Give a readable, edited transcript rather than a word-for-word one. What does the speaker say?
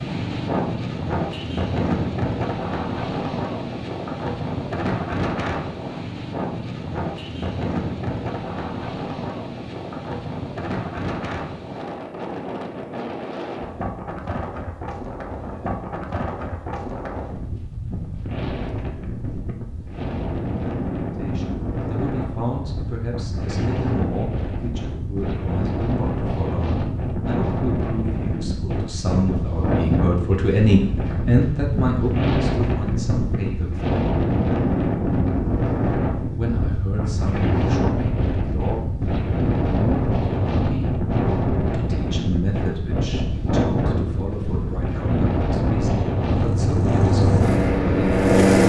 Perhaps as a little more, which would otherwise be not to follow. I hope it will prove useful to some without being hurtful to any, and that my openness will find some favor with you. When I heard someone shopping at the door, to teach a method which I wanted to follow for the right conduct reason, but so it is